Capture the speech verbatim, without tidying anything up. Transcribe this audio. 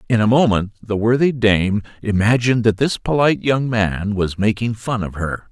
In a moment the worthy dame imagined that this polite young man was making fun of her.